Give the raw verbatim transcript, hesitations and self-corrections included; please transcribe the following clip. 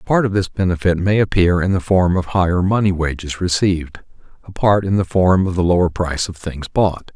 Part of this benefit may appear in the form of higher money wages received, a part in the form of the lower price of things bought.